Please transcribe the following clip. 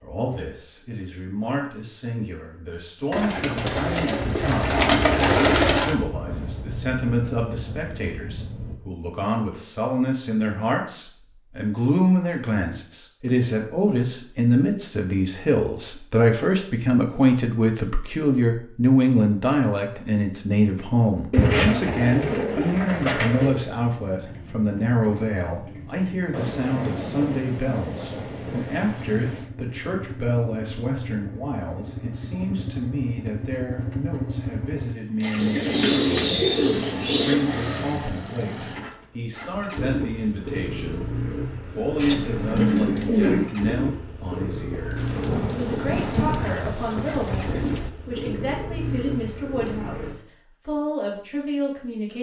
For all this, it is remarked as singular that a storm should be running at the time which symbolizes the sentiment of the spectators, who look on with sullenness in their hearts and gloom in their glances. It is at Otis, in the midst of these hills, that I first become acquainted with the peculiar New England dialect in its native home. Once again, on nearing the Camillus outlet from the narrow vale, I hear the sound of Sunday bells, and after the church bell less western wilds, it seems to me that their notes have visited me in mysterious, strangely often of late. He starts at the invitation, falling as it does like a death knell on his ear. He was a great talker upon little matters, which exactly suited Mr. Woodhouse, full of trivial communications